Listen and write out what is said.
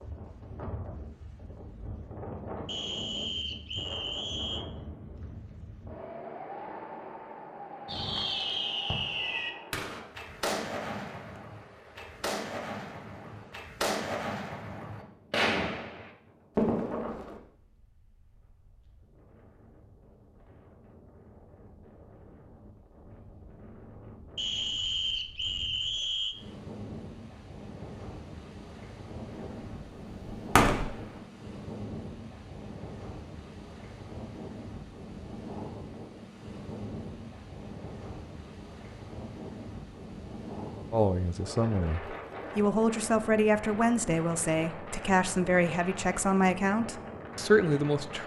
Following is a summary. You will hold yourself ready after Wednesday, we'll say, to cash some very heavy checks on my account? Certainly the most